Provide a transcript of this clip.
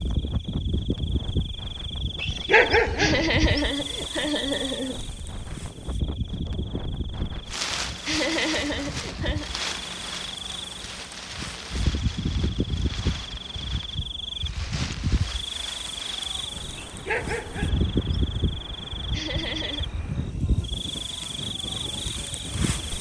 (no speech)